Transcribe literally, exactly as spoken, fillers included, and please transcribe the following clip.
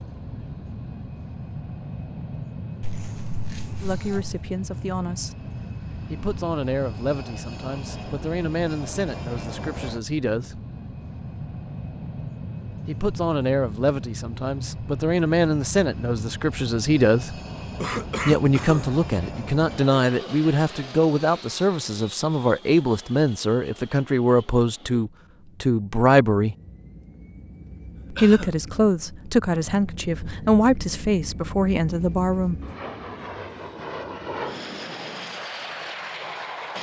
Lucky recipients of the honors. He puts on an air of levity sometimes, but there ain't a man in the Senate knows the scriptures as he does. He puts on an air of levity sometimes, but there ain't a man in the Senate knows the scriptures as he does. Yet when you come to look at it, you cannot deny that we would have to go without the services of some of our ablest men, sir, if the country were opposed to... to bribery. He looked at his clothes, took out his handkerchief, and wiped his face before he entered the barroom.